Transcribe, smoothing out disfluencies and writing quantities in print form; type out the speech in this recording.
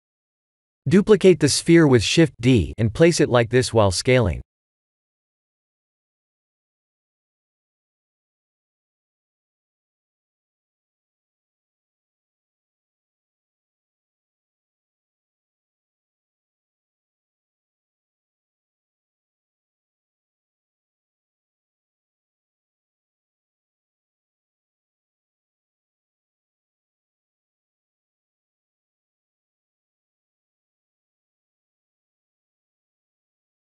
Duplicate the sphere with Shift-D and place it like this while scaling.